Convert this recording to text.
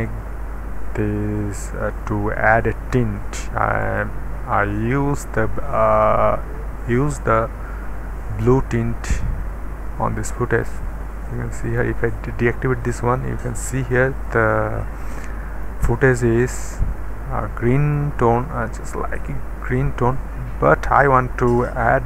this to add a tint. I use the blue tint on this footage. You can see here, if I deactivate this one, you can see here the footage is a green tone, just like a green tone, but I want to add